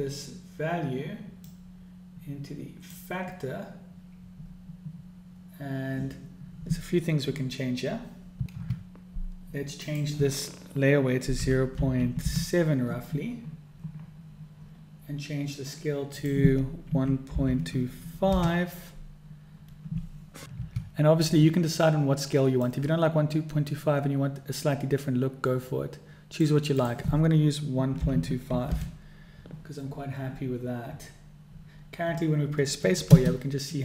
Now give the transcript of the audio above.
this value into the factor, and there's a few things we can change here. Let's change this layer weight to 0.7 roughly, and change the scale to 1.25. And obviously you can decide on what scale you want. If you don't like 1.25 and you want a slightly different look, go for it. Choose what you like. I'm going to use 1.25 because I'm quite happy with that. Currently when we press spacebar here, we can just see